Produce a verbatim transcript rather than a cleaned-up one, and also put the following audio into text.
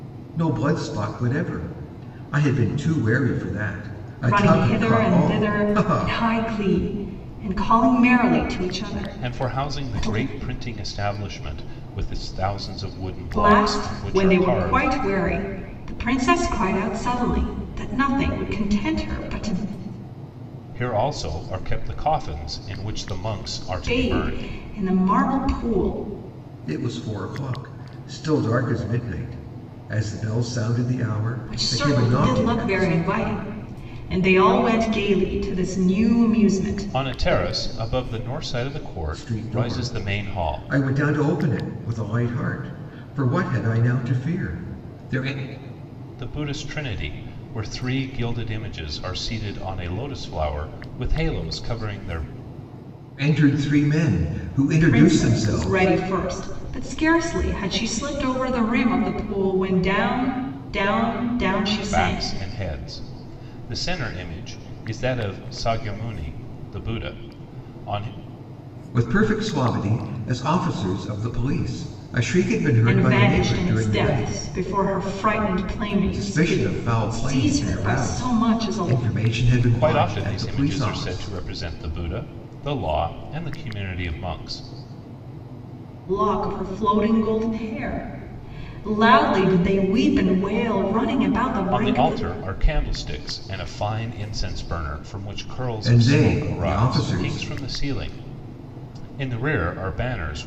No blood spot whatever. I had been too wary for that. A running hither and thither, high glee, and calling merrily to each other. And for housing the great printing establishment with its thousands of wooden blocks, which when they were quite weary, the princess cried out suddenly that nothing would content her but to... Here also are kept the coffins in which the monks are to be burned. In the marble pool. It was four o'clock, still dark as midnight. As the bells sounded the hour, which certainly did look very inviting. And they all went gaily to this new amusement. On a terrace above the north side of the court rises the main hall. I went down to open it with a light heart, for what had I now to fear? There in the Buddhist Trinity, where three gilded images are seated on a lotus flower with halos covering their... Entered three men, who introduced themselves. Ready first, but scarcely had she slipped over the rim of the pool when down, down, down she sank. Backs and heads. The center image is that of Sakyamuni, the Buddha, on with perfect suavity as officers of the police. A shriek had been heard and by vanished the neighbor during the depths before her frightened playmates. Suspicion of foul play seized her by so much as a information had been quite often. These the images are said to represent the Buddha, the law, and the community of monks. Lock of her floating golden hair. Loudly did they weep and wail, running about the brink. On the altar are candlesticks and a fine incense burner from which curls and of they, smoke arise, hangs from the ceiling. In the rear are banners